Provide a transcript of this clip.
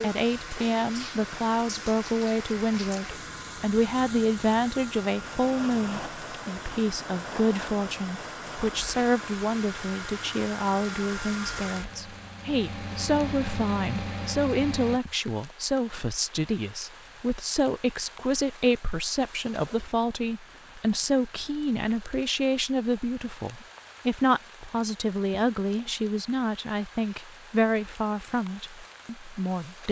At 8 p.m. the clouds broke away to windward, and we had the advantage of a full moon, a piece of good fortune, which served wonderfully to cheer our drooping spirits. He, so refined, so intellectual, so fastidious, with so exquisite a perception of the faulty, and so keen an appreciation of the beautiful. If not positively ugly, she was not, I think, very far from it. More